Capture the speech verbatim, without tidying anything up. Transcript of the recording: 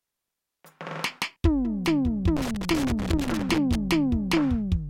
(no speech)